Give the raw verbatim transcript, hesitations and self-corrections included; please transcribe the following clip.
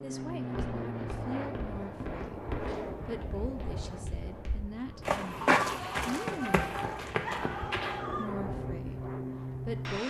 His wife was neither feared nor afraid, but bold, as she said, and that neither nor afraid, but bold.